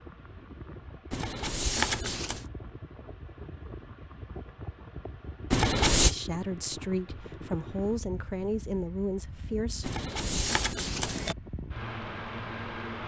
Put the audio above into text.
Shattered street, from holes and crannies in the ruins, fierce